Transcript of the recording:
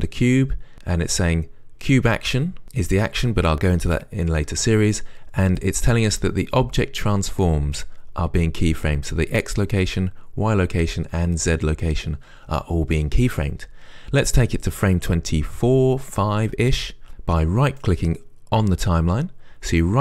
the cube, and it's saying cube action is the action, but I'll go into that in later series, and it's telling us that the object transforms are being keyframed. So the X location, Y location, and Z location are all being keyframed. Let's take it to frame 24, 5-ish by right-clicking on the timeline. So you